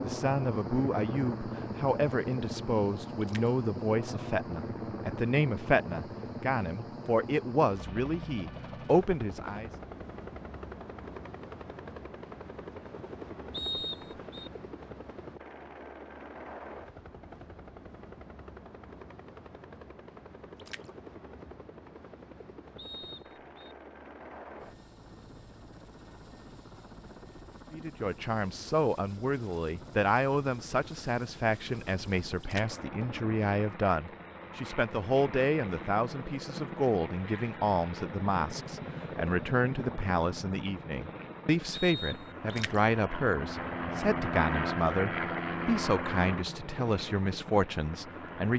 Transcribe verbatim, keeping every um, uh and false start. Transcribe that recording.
The son of Abu Ayyub, however indisposed, would know the voice of Fetnah. At the name of Fetnah, Ganem, for it was really he, opened his eyes. Repeated your charms so unworthily that I owe them such a satisfaction as may surpass the injury I have done. She spent the whole day and the thousand pieces of gold in giving alms at the mosques, and returned to the palace in the evening. The Caliph's favourite, having dried up hers, said to Ganem's mother, "Be so kind as to tell us your misfortunes, and